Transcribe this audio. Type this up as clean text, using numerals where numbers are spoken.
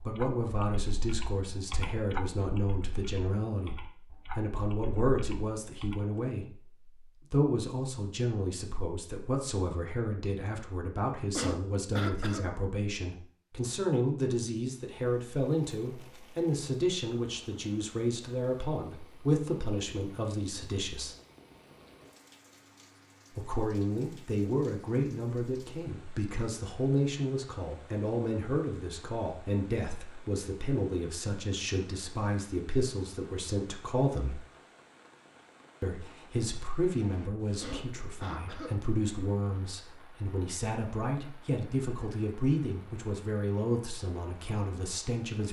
But what were Varus's discourses to Herod was not known to the generality, and upon what words it was that he went away. Though it was also generally supposed that whatsoever Herod did afterward about his son was done with his approbation, concerning the disease that Herod fell into, and the sedition which the Jews raised thereupon, with the punishment of the seditious. Accordingly, they were a great number that came, because the whole nation was called, and all men heard of this call, and death was the penalty of such as should despise the epistles that were sent to call them. His privy member was putrefied, and produced worms, and when he sat upright, he had a difficulty of breathing, which was very loathsome on account of the stench of his